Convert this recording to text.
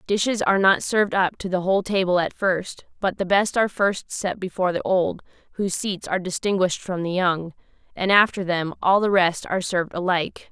Dishes are not served up to the whole table at first, but the best are first set before the old, whose seats are distinguished from the young, and after them all the rest are served alike.